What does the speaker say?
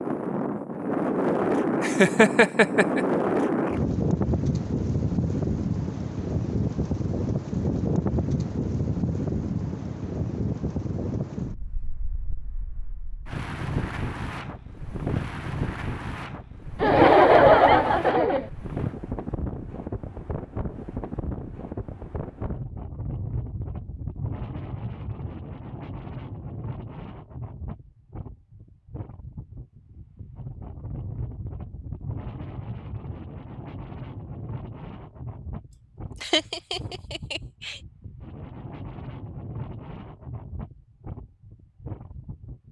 (no speech)